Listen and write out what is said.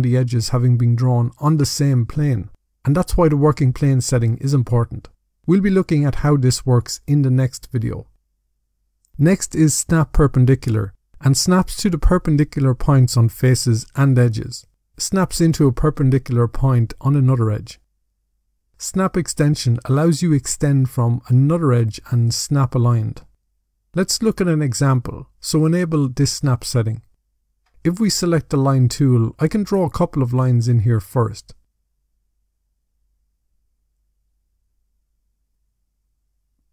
the edges having been drawn on the same plane, and that's why the working plane setting is important. We'll be looking at how this works in the next video. Next is snap perpendicular, and snaps to the perpendicular points on faces and edges. Snaps into a perpendicular point on another edge. Snap extension allows you extend from another edge and snap aligned. Let's look at an example, so enable this snap setting. If we select the line tool, I can draw a couple of lines in here first.